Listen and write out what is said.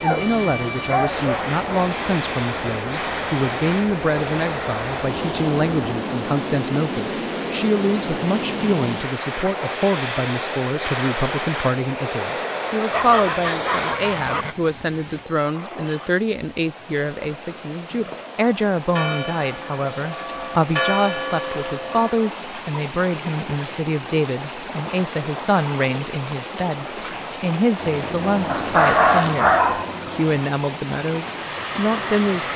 and in a letter which I received not long since from this lady, who was gaining the bread of an exile by teaching languages in Constantinople, she alludes with much feeling to the support afforded by Miss Fuller to the Republican party in Italy. He was followed by his son Ahab, who ascended the throne in the 38th year of Asa, king of Judah. Ere Jeroboam died, however, Abijah slept with his fathers, and they buried him in the city of David, and Asa his son reigned in his stead. In his days the land was quiet 10 years. Hugh enamelled the meadows, not thinly